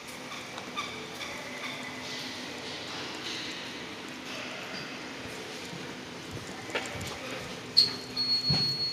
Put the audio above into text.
(no speech)